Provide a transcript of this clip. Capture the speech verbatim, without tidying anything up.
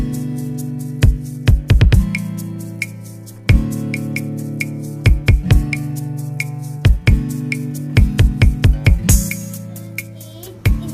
(no speech)